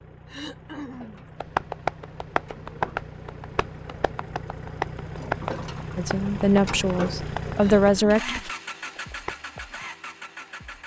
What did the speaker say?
The nuptials of the resurrection.